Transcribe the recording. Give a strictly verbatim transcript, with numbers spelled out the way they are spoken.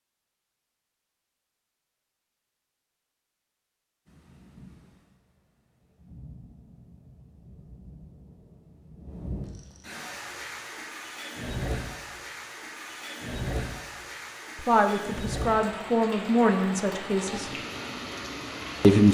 Comply with the prescribed form of mourning in such cases.